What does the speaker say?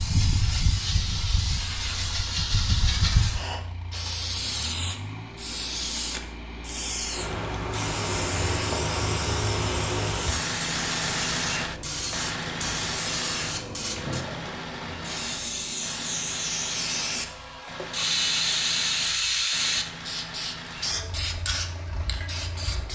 (no speech)